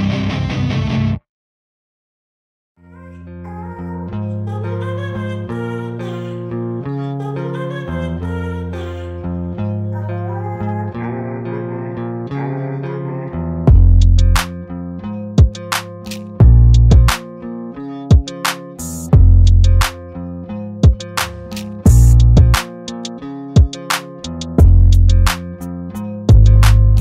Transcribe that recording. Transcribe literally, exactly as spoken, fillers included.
(no speech)